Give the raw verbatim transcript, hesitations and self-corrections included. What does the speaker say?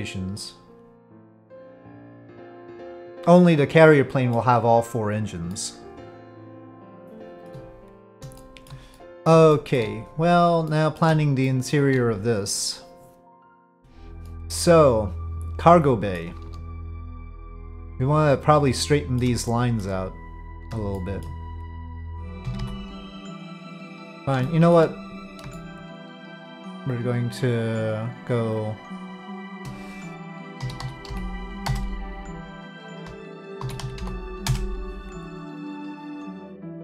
stations. Only the carrier plane will have all four engines. Okay, well, now planning the interior of this. So, cargo bay. We want to probably straighten these lines out a little bit. Fine, you know what? We're going to go...